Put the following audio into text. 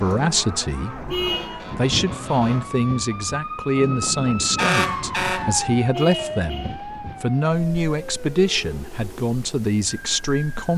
veracity, they should find things exactly in the same state as he had left them, for no new expedition had gone to these extreme